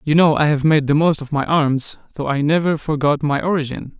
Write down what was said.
You know, I have made the most of my arms, though I never forgot my origin.